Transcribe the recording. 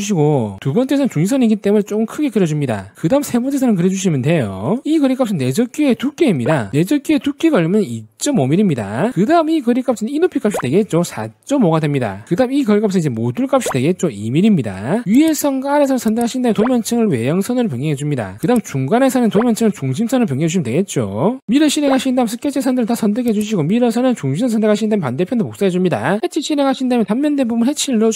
주시고 두 번째 선 중지선이기 때문에 조금 크게 그려줍니다. 그 다음 세 번째 선을 그려주시면 돼요. 이 거리값은 내적기의 두께입니다. 내적기의 두께가 얼마면 2.5mm입니다. 그 다음 이 거리값은 이 높이값이 되겠죠. 4.5가 됩니다. 그 다음 이 거리값은 이제 모듈값이 되겠죠. 2mm입니다. 위의 선과 아래 선을 선택하신 다음에 도면층을 외형선을 병행해줍니다. 그 다음 중간에서는 도면층을 중심선을 병행해주시면 되겠죠. 미러 실행하신 다음 스케치 선들을 다 선택해주시고 미러선은 중심선 선택하신 다음에 반대편도 복사해줍니다. 해치 실행하신 다음에 단면된 부분 해치를 넣어주시면